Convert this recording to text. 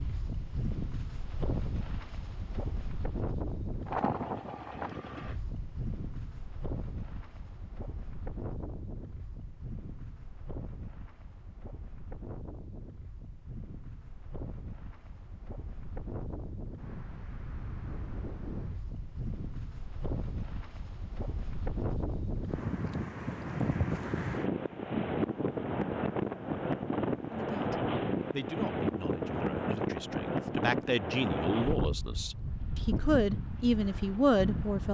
They do not need knowledge of their own military strength to back their genial lawlessness. He could, even if he would, Orville